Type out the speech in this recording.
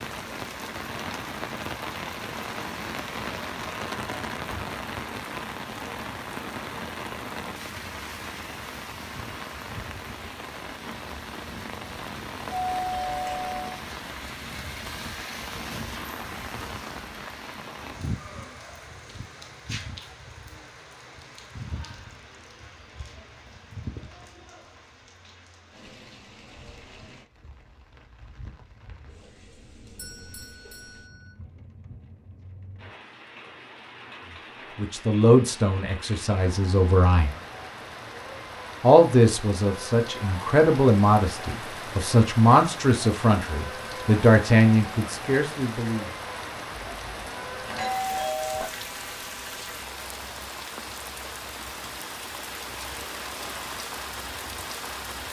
which the lodestone exercises over iron. All this was of such incredible immodesty, of such monstrous effrontery, that D'Artagnan could scarcely believe.